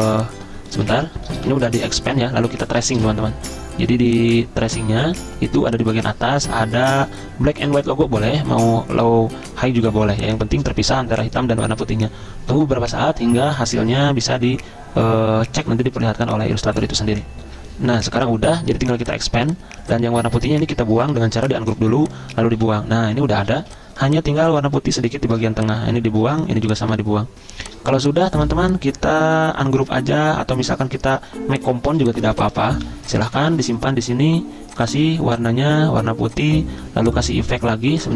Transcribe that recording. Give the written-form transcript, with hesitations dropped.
sebentar, ini udah di expand ya, lalu kita tracing teman-teman. Jadi di tracingnya itu ada di bagian atas, ada black and white logo boleh, mau low high juga boleh ya, yang penting terpisah antara hitam dan warna putihnya. Tunggu beberapa saat hingga hasilnya bisa dicek, nanti diperlihatkan oleh Illustrator itu sendiri. Nah sekarang udah, jadi tinggal kita expand, dan yang warna putihnya ini kita buang dengan cara di ungroup dulu lalu dibuang. Nah ini udah ada, hanya tinggal warna putih sedikit di bagian tengah, ini dibuang, ini juga sama dibuang. Kalau sudah teman-teman, kita ungroup aja, atau misalkan kita make compound juga tidak apa-apa. Silahkan disimpan di sini, kasih warnanya warna putih, lalu kasih efek lagi.